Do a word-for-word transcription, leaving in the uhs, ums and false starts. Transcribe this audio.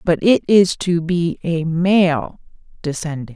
but it is to be a male descendant.